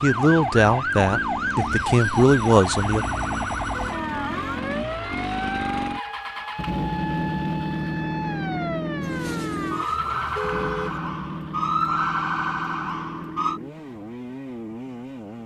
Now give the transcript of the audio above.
He had little doubt that, if the camp really was on the